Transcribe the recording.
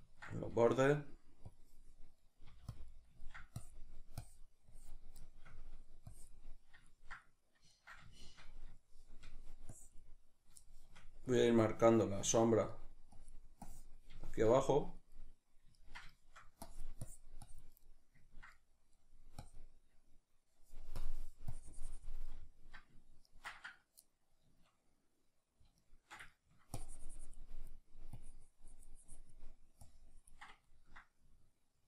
border. Voy a ir marcando la sombra aquí abajo.